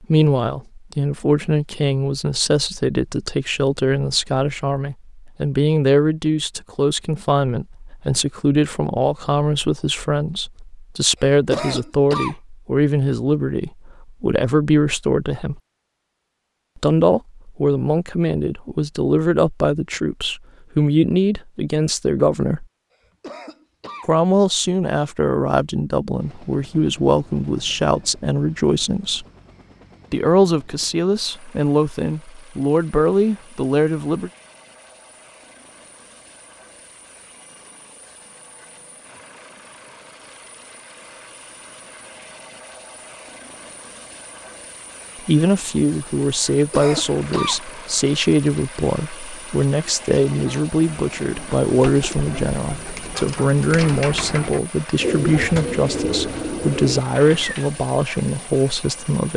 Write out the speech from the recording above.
Meanwhile, the unfortunate king was necessitated to take shelter in the Scottish army, and being there reduced to close confinement and secluded from all commerce with his friends, despaired that his authority, or even his liberty, would ever be restored to him. Dundalk, where the monk commanded, was delivered up by the troops, who mutinied against their governor. Cromwell soon after arrived in Dublin, where he was welcomed with shouts and rejoicings. The Earls of Cassilis and Lothian, Lord Burleigh, the Laird of Liberty, even a few who were saved by the soldiers, satiated with blood, were next day miserably butchered by orders from the general, so rendering more simple the distribution of justice, were desirous of abolishing the whole system of